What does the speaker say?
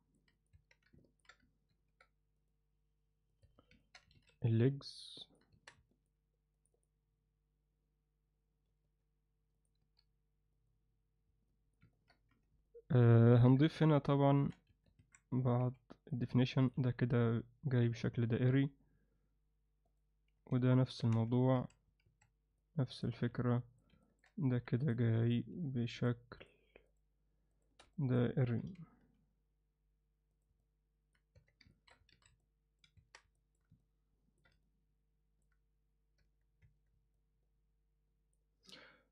الليجز هنضيف هنا طبعا بعض الديفينيشن. ده كده جاي بشكل دائري، وده نفس الموضوع نفس الفكرة، ده كده جاي بشكل دائري.